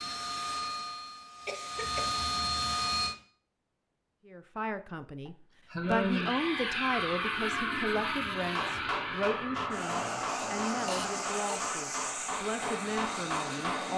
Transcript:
Fire company, but he owned the title because he collected rents, wrote insurance, and meddled with lawsuits. Blessed master moment.